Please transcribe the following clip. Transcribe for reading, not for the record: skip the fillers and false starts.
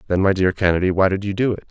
Then, my dear Kennedy, why did you do it?